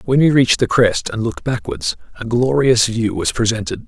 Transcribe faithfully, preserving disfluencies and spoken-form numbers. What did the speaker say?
When we reached the crest and looked backwards, a glorious view was presented.